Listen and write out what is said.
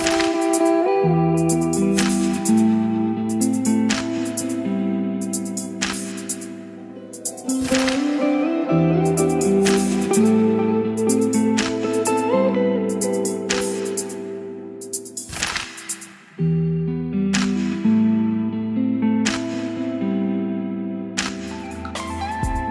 (no speech)